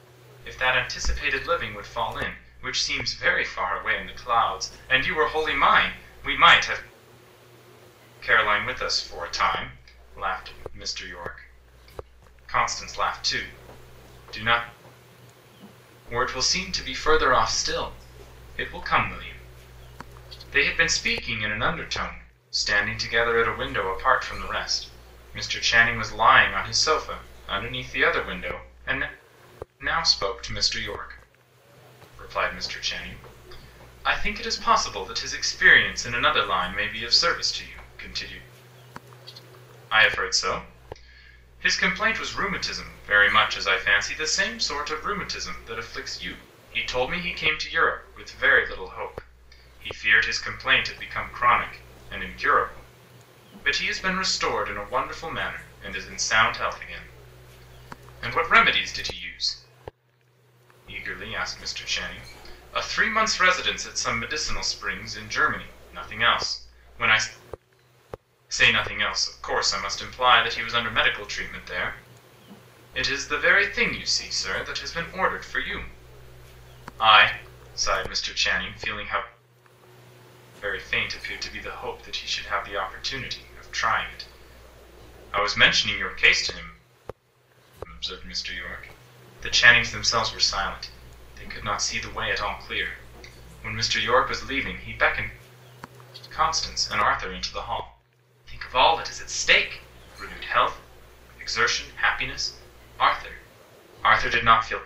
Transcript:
If that anticipated living would fall in, which seems very far away in the clouds, and you were wholly mine, we might have Caroline with us for a time, laughed Mr. Yorke. Constance laughed too. Do not, or it will seem to be further off still. It will come, William. They had been speaking in an undertone, standing together at a window apart from the rest. Mr. Channing was lying on his sofa, underneath the other window, and now spoke to Mr. Yorke. Replied Mr. Channing. I think it is possible that his experience in another line may be of service to you, continued. I have heard so. His complaint was rheumatism, very much, as I fancy, the same sort of rheumatism that afflicts you. He told me he came to Europe with very little hope. He feared his complaint had become chronic and incurable. But he has been restored in a wonderful manner, and is in sound health again. And what remedies did he use? Eagerly asked Mr. Channing. A 3 months' residence at some medicinal springs in Germany, nothing else. When I say nothing else, of course I must imply that he was under medical treatment there. It is the very thing, you see, sir, that has been ordered for you. Aye, sighed Mr. Channing, feeling how very faint appeared to be the hope that he should have the opportunity of trying it. I was mentioning your case to him, observed Mr. Yorke. The Channings themselves were silent. They could not see the way at all clear. When Mr. Yorke was leaving, he beckoned Constance and Arthur into the hall. Think of all that is at stake. Renewed health, exertion, happiness. Arthur did not feel